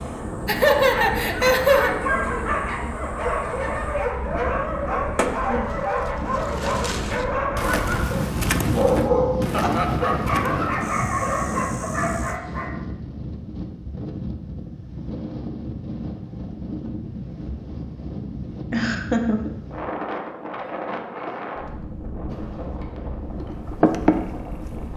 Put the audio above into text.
(no speech)